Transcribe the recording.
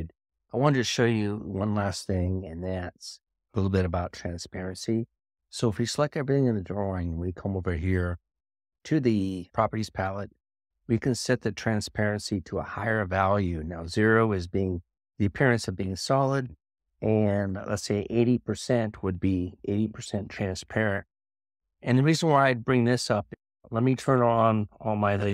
I wanted to show you one last thing, and that's a little bit about transparency. So if we select everything in the drawing, we come over here to the properties palette, we can set the transparency to a higher value. Now 0 is being the appearance of being solid, and let's say 80% would be 80% transparent. And the reason why I'd bring this up, let me turn on all my